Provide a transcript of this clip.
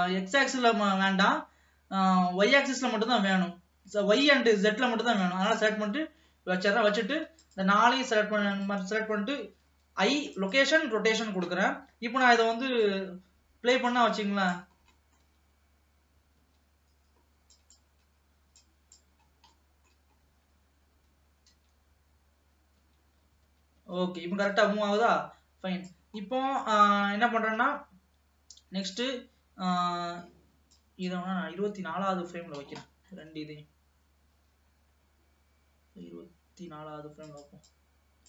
x axis வேண்டாம், y axis மட்டும் தான் வேணும். y and z மட்டும் தான் வேணும். அதனால செலக்ட் பண்ணிட்டு வச்சிட்டு இந்த நாளையும் செலக்ட் பண்ணிட்டு I லொகேஷன் ரொட்டேஷன் கொடுக்குறேன். இப்போ நான் இதை வந்து ப்ளே பண்ணா வச்சுங்களேன். ஓகே, இப்போ கரெக்டா மூவ் ஆகுதா? ஃபைன். இப்போ என்ன பண்றேன்னா நெக்ஸ்ட் இதை நான் 24வது ஃப்ரேம்ல வைக்கிறேன். ரெண்டு இதையும் 24வது ஃப்ரேம்ல வைப்போம்.